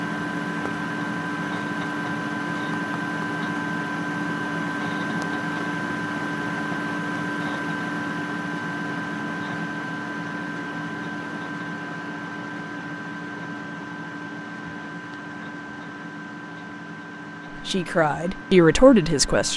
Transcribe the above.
She cried. He retorted his question.